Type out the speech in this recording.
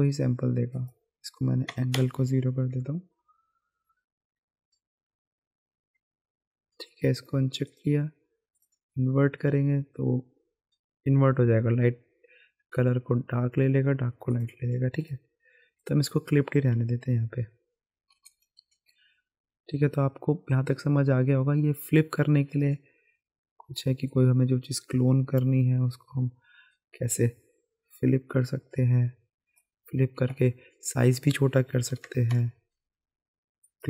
वही सैंपल देगा। इसको मैंने एंगल को 0 कर देता हूँ, ठीक है। इसको अनचेक किया, इन्वर्ट करेंगे तो इन्वर्ट हो जाएगा, लाइट कलर को डार्क ले लेगा, डार्क को लाइट ले लेगा, ठीक है। तो हम इसको क्लिप्ड ही रहने देते हैं यहाँ पे, ठीक है। तो आपको यहाँ तक समझ आ गया होगा। ये फ्लिप करने के लिए कुछ है कि कोई हमें जो चीज़ क्लोन करनी है उसको हम कैसे फ्लिप कर सकते हैं, फ्लिप करके साइज़ भी छोटा कर सकते हैं,